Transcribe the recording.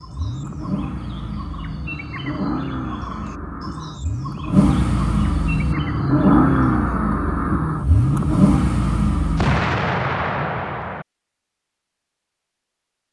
(no speech)